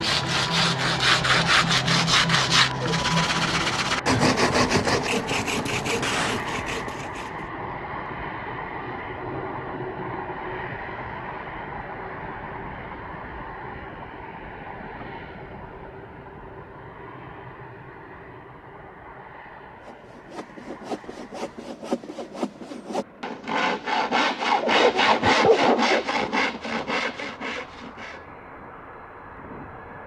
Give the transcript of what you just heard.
(no speech)